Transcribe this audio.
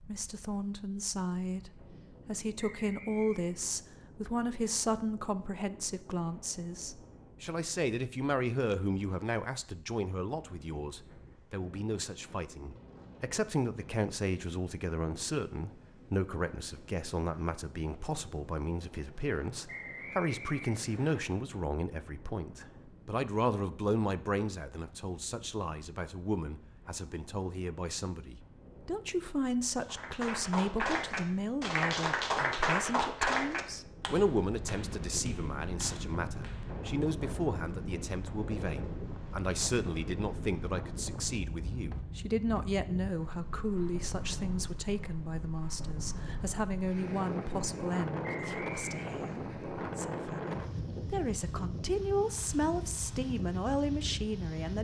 Mr. Thornton sighed as he took in all this with one of his sudden comprehensive glances. Shall I say that if you marry her whom you have now asked to join her lot with yours, there will be no such fighting? Excepting that the Count's age was altogether uncertain, no correctness of guess on that matter being possible by means of his appearance, Harry's preconceived notion was wrong in every point. But I'd rather have blown my brains out than have told such lies about a woman as have been told here by somebody. Don't you find such close neighbourhood to the mill rather unpleasant at times? When a woman attempts to deceive a man in such a matter, she knows beforehand that the attempt will be vain, and I certainly did not think that I could succeed with you. She did not yet know how coolly such things were taken by the masters, as having only one possible end. "If you must hear," said Fanny, "there is a continual smell of steam and oily machinery, and the